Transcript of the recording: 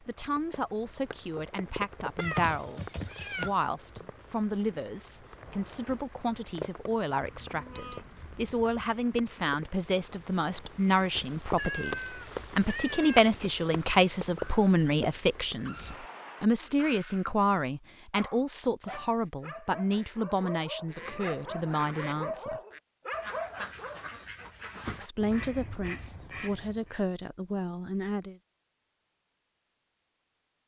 The tongues are also cured and packed up in barrels, whilst, from the livers, considerable quantities of oil are extracted, this oil having been found possessed of the most nourishing properties, and particularly beneficial in cases of pulmonary affections. A mysterious inquiry, and all sorts of horrible but needful abominations occur to the mind in answer. Explained to the prince what had occurred at the well, and added,